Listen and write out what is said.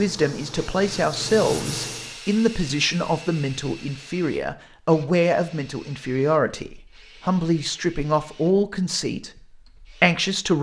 Wisdom is to place ourselves in the position of the mental inferior, aware of mental inferiority, humbly stripping off all conceit, anxious to